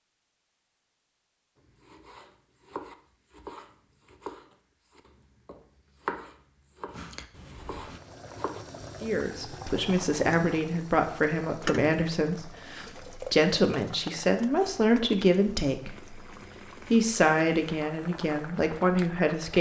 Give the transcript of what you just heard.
Ears, which Mrs. Aberdeen had brought for him from Anderson's. "Gentlemen," she said, "must learn to give and take." He sighed again and again, like one who had escaped